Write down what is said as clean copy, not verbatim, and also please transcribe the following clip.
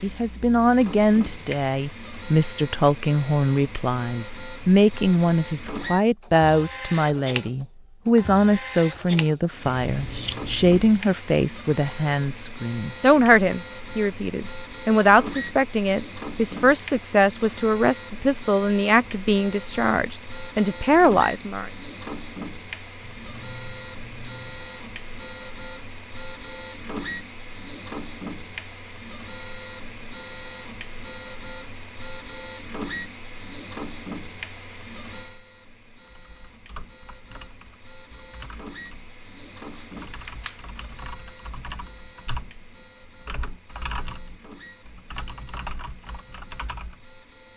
"It has been on again to day," Mr. Tulkinghorn replies, making one of his quiet bows to my lady, who is on a sofa near the fire, shading her face with a hand screen. "Don't hurt him," he repeated, and without suspecting it, his first success was to arrest the pistol in the act of being discharged, and to paralyze Murray.